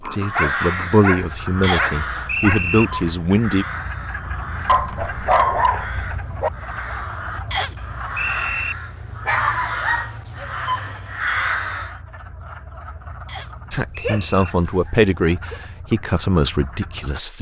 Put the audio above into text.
as the bully of humility who had built his windy... hack himself onto a pedigree, he cut a most ridiculous